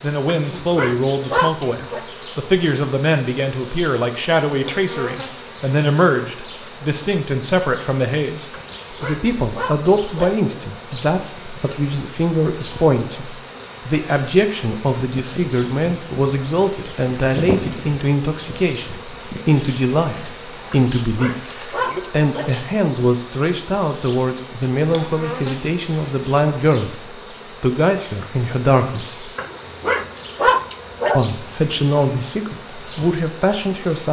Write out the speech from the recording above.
Then a wind slowly rolled the smoke away. The figures of the men began to appear like shadowy tracery, and then emerged, distinct and separate from the haze. The people adopt by instinct that at which the finger is pointing. The abjection of the disfigured man was exalted and dilated into intoxication, into delight, into belief. And a hand was stretched out towards the melancholy hesitation of the blind girl, to guide her in her darkness. Had she known the secret, would have fashioned her